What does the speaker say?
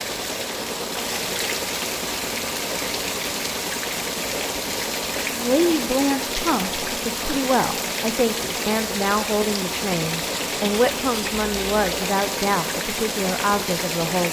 Lady Blanche chumped this pretty well, I think, and now holding the train, and Whitcomb's money was, without doubt, the particular object of the whole